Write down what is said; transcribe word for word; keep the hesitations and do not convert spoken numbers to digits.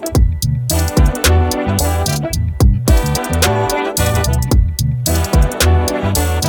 (no speech)